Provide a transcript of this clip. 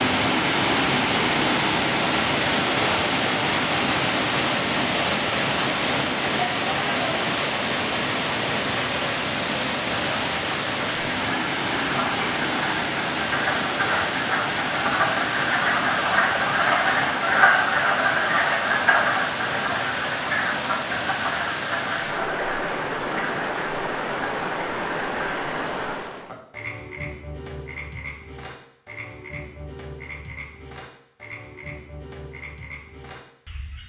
(no speech)